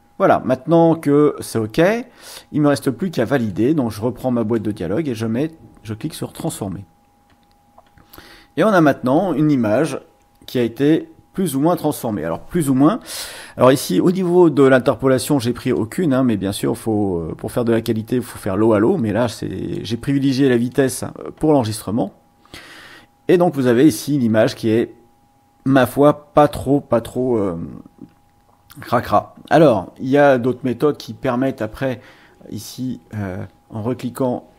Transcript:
Voilà, maintenant que c'est OK, il ne me reste plus qu'à valider. Donc je reprends ma boîte de dialogue et je clique sur transformer. Et on a maintenant une image qui a été plus ou moins transformée. Alors plus ou moins. Alors ici au niveau de l'interpolation j'ai pris aucune, hein, mais bien sûr pour faire de la qualité il faut faire l'eau à l'eau, mais là j'ai privilégié la vitesse pour l'enregistrement. Et donc vous avez ici l'image qui est, ma foi, pas trop cracra. Alors il y a d'autres méthodes qui permettent après ici en recliquant